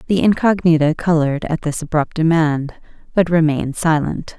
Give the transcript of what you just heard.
The incognita colored at this abrupt demand, but remained silent.